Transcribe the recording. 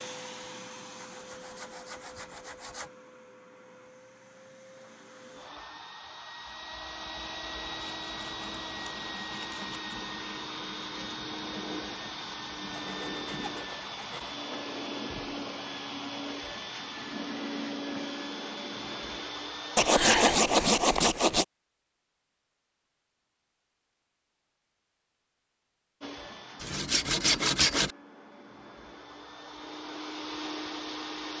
(no speech)